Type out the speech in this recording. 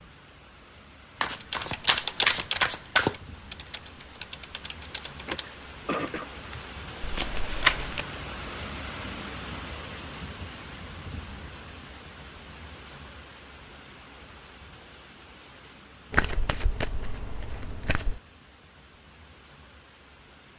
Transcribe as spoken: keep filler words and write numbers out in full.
(no speech)